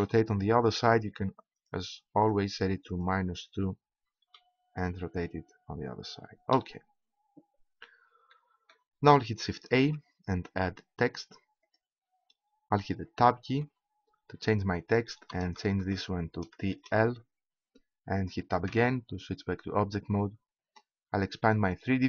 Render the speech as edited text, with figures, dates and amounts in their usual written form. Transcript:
rotate on the other side, you can as always set it to -2 and rotate it on the other side. Okay. Now I'll hit Shift A and add text. I'll hit the Tab key to change my text and change this one to TL, and hit Tab again to switch back to object mode. I'll expand my 3D